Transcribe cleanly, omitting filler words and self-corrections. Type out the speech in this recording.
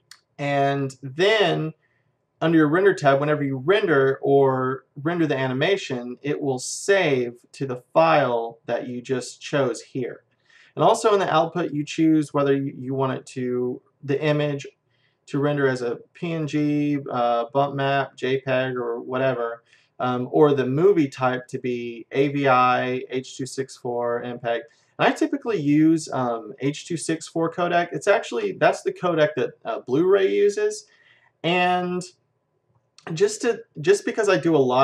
And then under your render tab, whenever you render the animation, it will save to the file that you just chose here. And also in the output, you choose whether you want it the image to render as a PNG, bump map, JPEG, or whatever, or the movie type to be AVI, H.264, MPEG. And I typically use H.264 codec. That's the codec that Blu-ray uses. And just because I do a lot